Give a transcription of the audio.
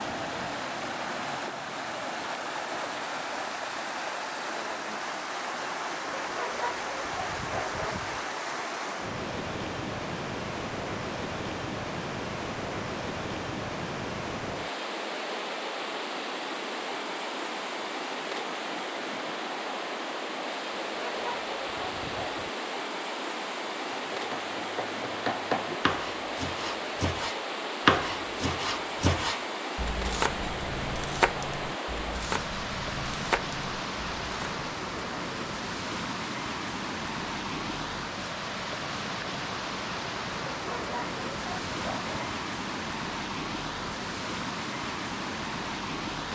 (no speech)